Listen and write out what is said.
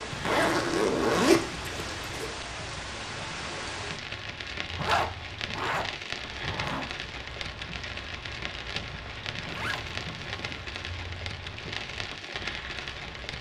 (no speech)